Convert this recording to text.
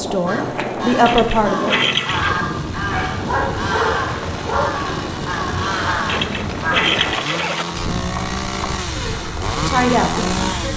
store, the upper part of it. Try it out.